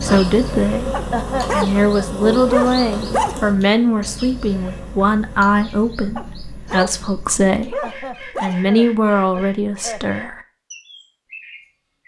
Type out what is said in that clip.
So did they, and there was little delay, for men were sleeping with one eye open, as folks say, and many were already astir.